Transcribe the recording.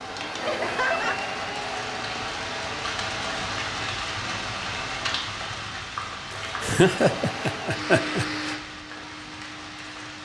(no speech)